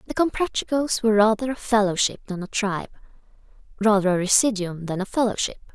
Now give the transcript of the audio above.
The Comprachicos were rather a fellowship than a tribe, rather a residuum than a fellowship.